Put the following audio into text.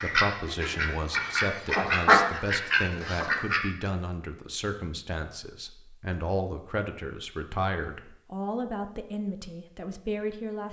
The proposition was accepted as the best thing that could be done under the circumstances, and all the creditors retired. "All about the enmity that was buried here last